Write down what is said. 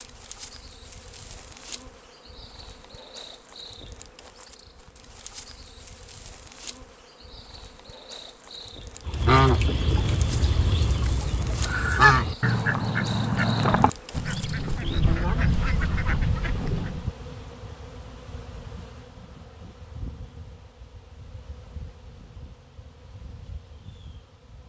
(no speech)